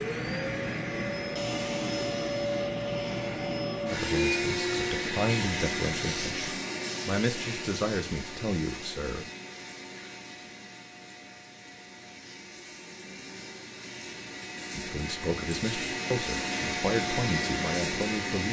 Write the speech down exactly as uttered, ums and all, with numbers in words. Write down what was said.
For instance, is a defined and deferential hush. My mistress desires me to tell you, sir. Until he spoke of his mistress closer, and acquired poignancy by employing for